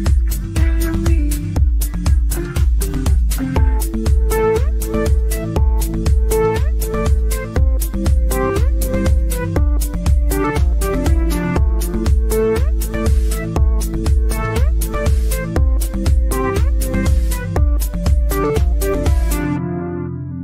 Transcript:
(no speech)